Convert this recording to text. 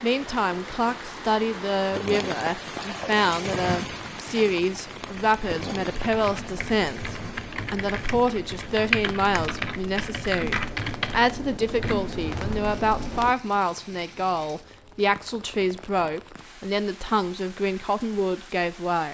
Meantime, Clark studied the river and found that a series of rapids made a perilous descent, and that a portage of 13 miles would be necessary. To add to the difficulty, when they were about 5 miles from their goal, the axle trees broke, and then the tongues of green cottonwood gave way.